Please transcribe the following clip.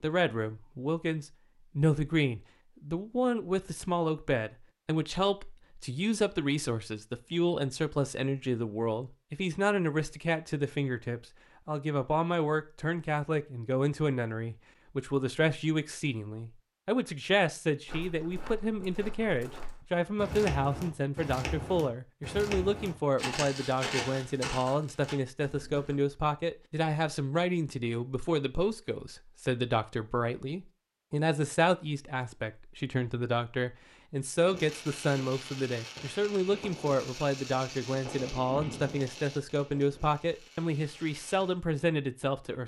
The red room. Wilkins. No, the green. The one with the small oak bed, and which help to use up the resources, the fuel and surplus energy of the world. If he's not an aristocrat to the fingertips, I'll give up all my work, turn Catholic, and go into a nunnery, which will distress you exceedingly. I would suggest, said she, that we put him into the carriage, drive him up to the house, and send for Dr. Fuller. You're certainly looking for it, replied the doctor, glancing at Paul and stuffing a stethoscope into his pocket. Did I have some writing to do before the post goes? Said the doctor brightly. It has a southeast aspect, she turned to the doctor, and so gets the sun most of the day. You're certainly looking for it, replied the doctor, glancing at Paul and stuffing a stethoscope into his pocket. Family history seldom presented itself to